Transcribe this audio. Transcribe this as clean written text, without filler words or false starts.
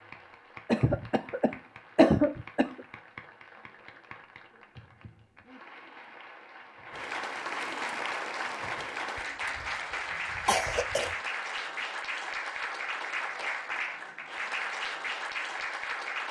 (no speech)